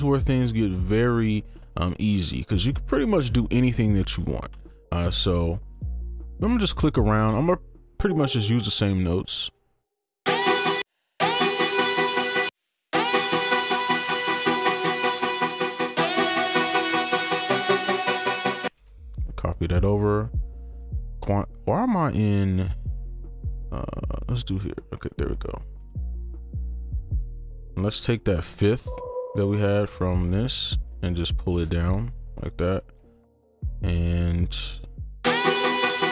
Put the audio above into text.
where things get very easy, because you can pretty much do anything that you want. So I'm gonna just click around. I'm gonna pretty much just use the same notes. Copy that over. Why am I in let's do here. Okay, there we go. And let's take that 5th that we had from this and just pull it down like that. And